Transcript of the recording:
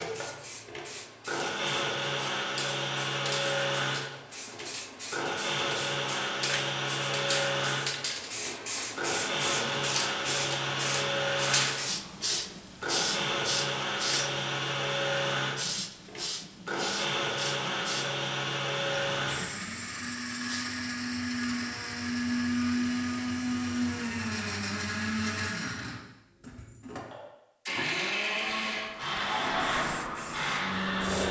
(no speech)